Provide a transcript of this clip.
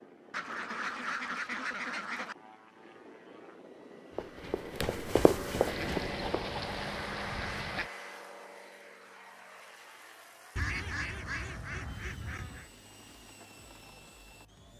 (no speech)